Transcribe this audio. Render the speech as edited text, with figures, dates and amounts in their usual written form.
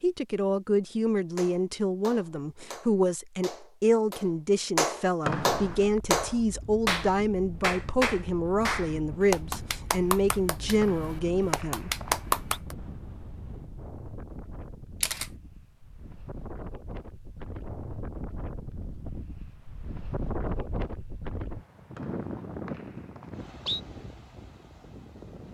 He took it all good-humoredly until one of them, who was an ill-conditioned fellow, began to tease old Diamond by poking him roughly in the ribs and making general game of him.